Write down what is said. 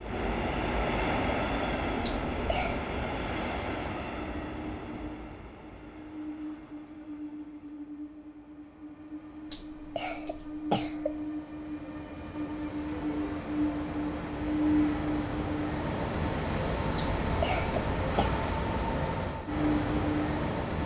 (no speech)